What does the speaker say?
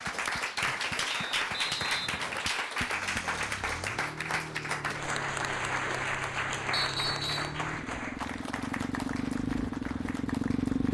(no speech)